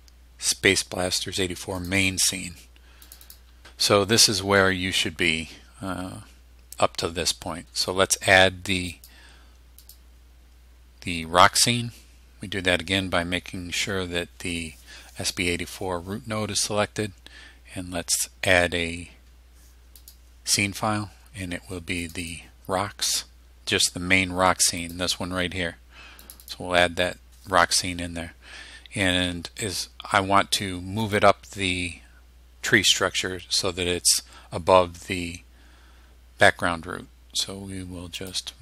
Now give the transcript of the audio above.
Space Blasters 84 main scene. So this is where you should be up to this point. So let's add the rock scene. We do that again by making sure that the SB84 root node is selected, and let's add a scene file, and it will be the rocks, just the main rock scene, this one right here. So we'll add that rock scene in there, and I want to move it up the tree structure so that it's above the background root. So we will just